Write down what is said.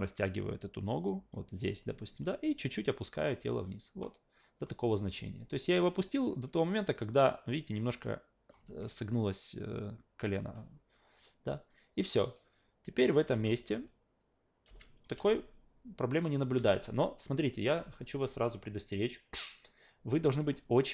растягивают эту ногу, вот здесь, допустим, да, и чуть-чуть опускаю тело вниз, вот, до такого значения. То есть я его опустил до того момента, когда, видите, немножко согнулось колено, да, и все. Теперь в этом месте такой проблемы не наблюдается. Но смотрите, я хочу вас сразу предостеречь. Вы должны быть очень